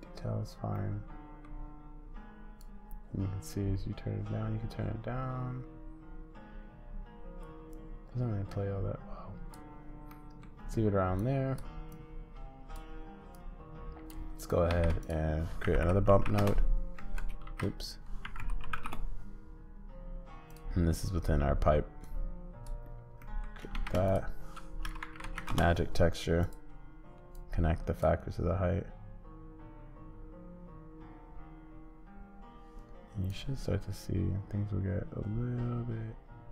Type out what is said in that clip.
Detail's fine. And you can see as you turn it down, you can turn it down. Doesn't really play all that well. Let's leave it around there. Let's go ahead and create another bump node. Oops. And this is within our pipe. Get that. Magic texture. Connect the factors to the height. And you should start to see things will get a little bit